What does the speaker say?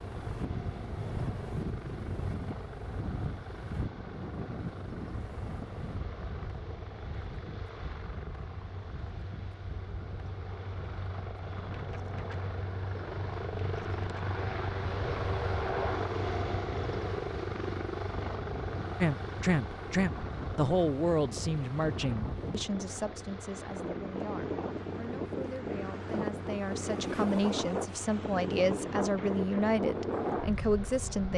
Tramp, tramp, tramp. The whole world seemed marching. Of substances as they really are no further real than as they are such combinations of simple ideas as are really united and coexist in things.